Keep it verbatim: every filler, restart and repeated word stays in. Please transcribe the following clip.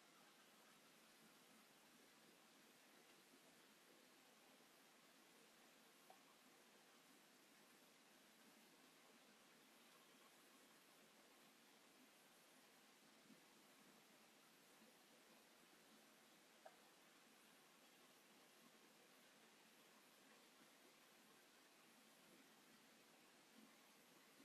(no speech)